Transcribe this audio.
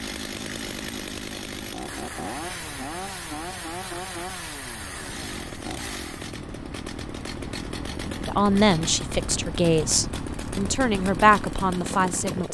On them she fixed her gaze, and turning her back upon the Phi Sigma